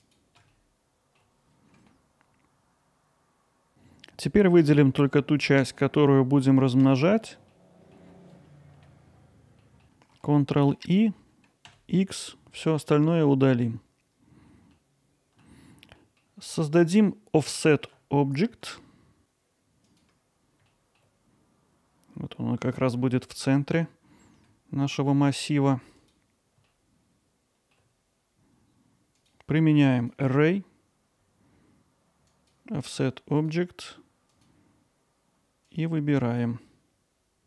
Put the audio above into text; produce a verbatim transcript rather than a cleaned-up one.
Теперь выделим только ту часть, которую будем размножать. контрол-И, X, все остальное удалим. Создадим offset object. Вот он как раз будет в центре нашего массива. Применяем array, offset object и выбираем.